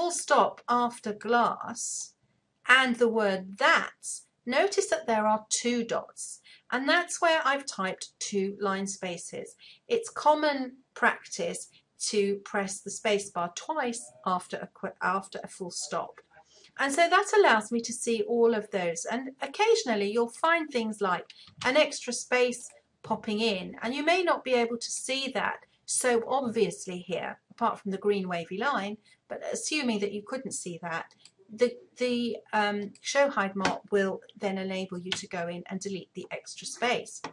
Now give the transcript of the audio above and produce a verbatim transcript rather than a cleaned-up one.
full stop after glass and the word that's, notice that there are two dots, and that's where I've typed two line spaces. It's common practice to press the spacebar twice after a, after a full stop. And so that allows me to see all of those, and occasionally you'll find things like an extra space popping in, and you may not be able to see that so obviously here, apart from the green wavy line, but assuming that you couldn't see that, the, the um, show hide mark will then enable you to go in and delete the extra space.